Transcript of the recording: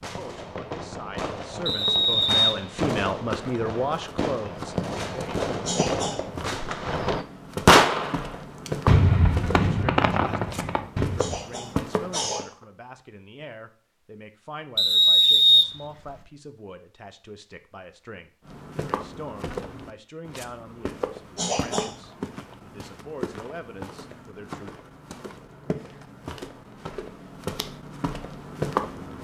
On his side, the servants, both male and female, must neither wash clothes. From a basket in the air, they make fine weather by shaking a small flat piece of wood attached to a stick by a string. They make storms by strewing down on the edges of the branches. This affords no evidence for their truth.